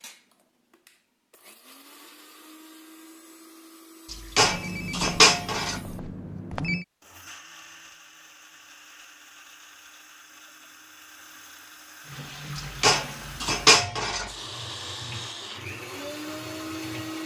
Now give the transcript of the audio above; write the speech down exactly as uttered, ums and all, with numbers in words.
(no speech)